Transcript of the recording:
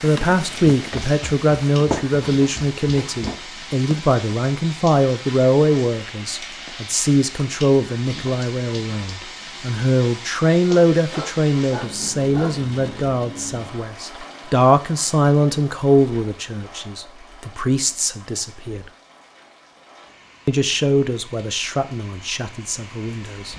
For the past week, the Petrograd Military Revolutionary Committee, aided by the rank and file of the railway workers, had seized control of the Nikolai Railroad and hurled trainload after trainload of sailors and Red Guards southwest. Dark and silent and cold were the churches. The priests had disappeared. They just showed us where the shrapnel had shattered several windows.